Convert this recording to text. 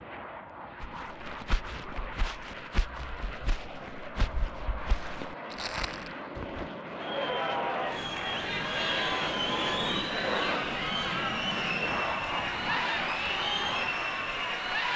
(no speech)